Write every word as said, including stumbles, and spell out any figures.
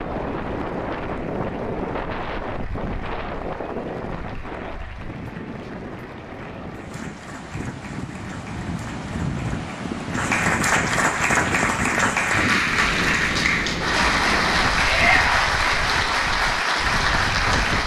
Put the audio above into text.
(no speech)